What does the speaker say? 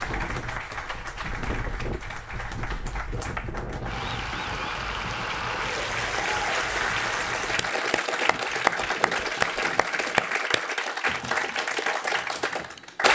(no speech)